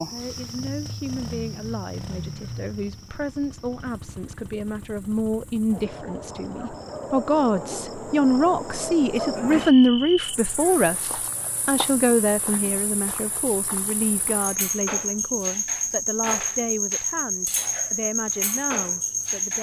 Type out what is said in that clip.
There is no human being alive, Major Tifto, whose presence or absence could be a matter of more indifference to me. Oh gods! Yon rock, see, it hath riven the roof before us. I shall go there from here as a matter of course and relieve guard with Lady Glencora. That the last day was at hand, they imagine now that the day